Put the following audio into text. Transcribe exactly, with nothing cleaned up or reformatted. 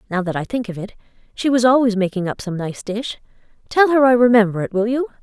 Now that I think of it, she was always making up some nice dish. Tell her I remember it, will you?"